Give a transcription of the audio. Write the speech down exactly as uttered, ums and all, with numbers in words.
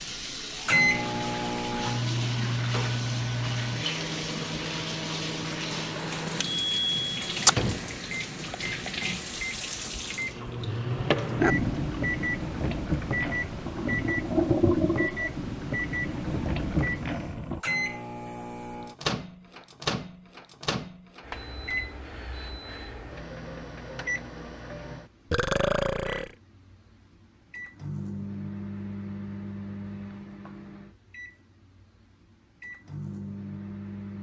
(no speech)